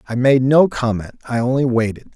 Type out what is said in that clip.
I made no comment. I only waited.